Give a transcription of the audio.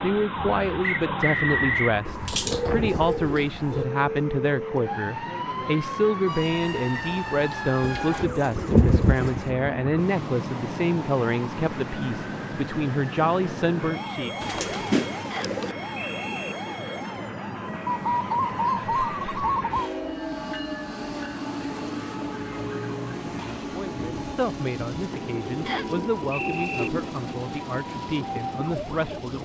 They were quietly but definitely dressed. Pretty alterations had happened to their quicker. A silver band and deep red stones looked the best in Miss Gramont's hair, and a necklace of the same colourings kept the peace between her jolly sunburnt cheeks. Self-made on this occasion was the welcoming of her uncle the Archdeacon on the threshold of